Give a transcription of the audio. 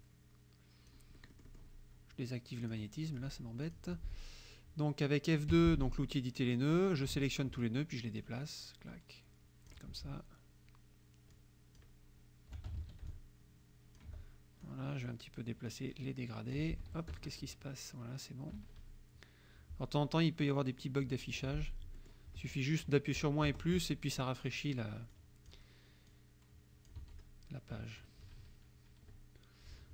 Je désactive le magnétisme, là ça m'embête. Donc avec F2, donc l'outil éditer les nœuds, je sélectionne tous les nœuds, puis je les déplace. Clac. Comme ça. Voilà, je vais un petit peu déplacer les dégradés. Hop, qu'est-ce qui se passe? Voilà, c'est bon. Alors, de temps en temps, il peut y avoir des petits bugs d'affichage. Il suffit juste d'appuyer sur moins et plus, et puis ça rafraîchit la page.